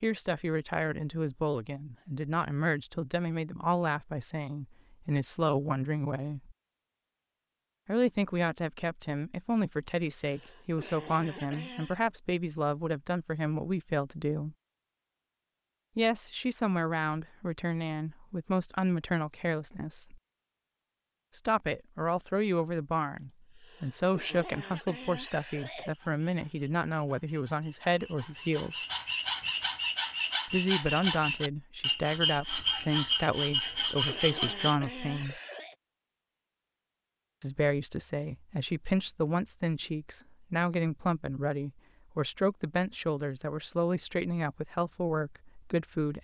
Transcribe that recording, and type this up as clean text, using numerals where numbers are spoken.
Here Stuffy retired into his bowl again, and did not emerge till Demi made them all laugh by saying, in his slow, wondering way, "I really think we ought to have kept him, if only for Teddy's sake. He was so fond of him, and perhaps baby's love would have done for him what we failed to do." "Yes, she's somewhere round," returned Nan, with most unmaternal carelessness. "Stop it, or I'll throw you over the barn," and so shook and hustled poor Stuffy that for a minute he did not know whether he was on his head or his heels. Busy but undaunted, she staggered up, saying stoutly, though her face was drawn with pain, Mrs. Bear used to say, as she pinched the once thin cheeks, now getting plump and ruddy, or stroked the bent shoulders that were slowly straightening up with healthful work, good food,